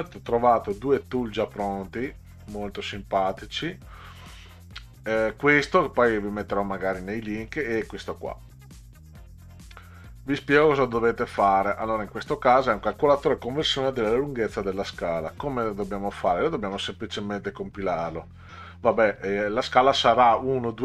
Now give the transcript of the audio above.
Ho trovato 2 tool già pronti, molto simpatici. Questo poi vi metterò magari nei link, e questo qua. Vi spiego cosa dovete fare. Allora, in questo caso è un calcolatore di conversione della lunghezza della scala. Come dobbiamo fare? Noi dobbiamo semplicemente compilarlo. Vabbè, la scala sarà 1, 2